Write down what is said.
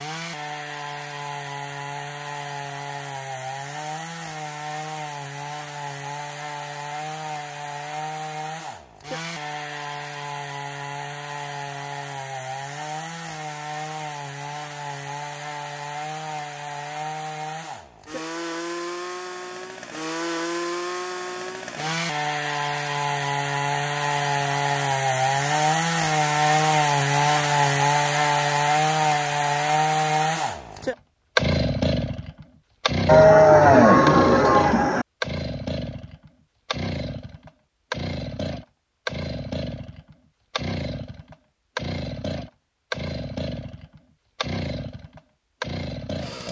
(no speech)